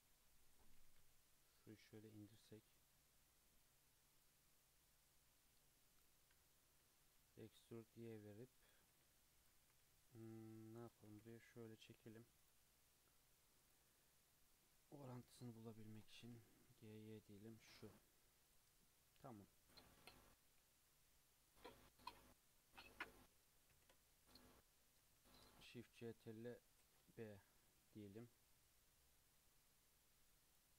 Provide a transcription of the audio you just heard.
Şurayı şöyle indirsek. Extrude diye verip ne yapalım, buraya şöyle çekelim. Orantısını bulabilmek için GY diyelim, şu. Tamam. Shift CTRL B diyelim.